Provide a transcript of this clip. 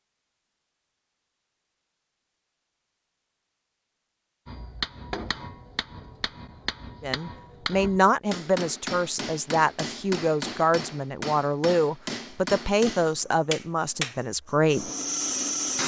May not have been as terse as that of Hugo's guardsmen at Waterloo, but the pathos of it must have been as great.